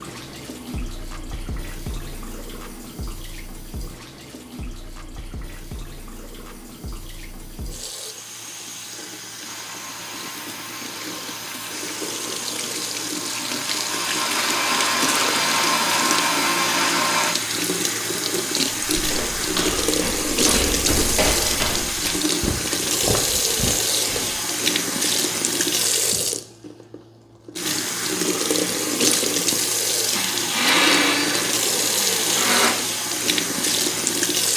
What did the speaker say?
(no speech)